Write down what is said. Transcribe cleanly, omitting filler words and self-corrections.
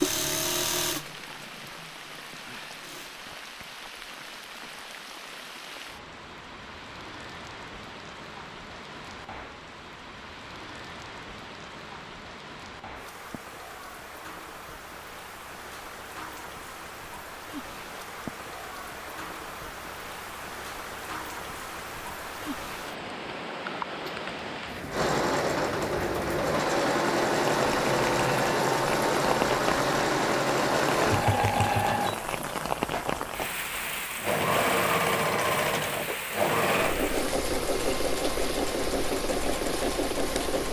(no speech)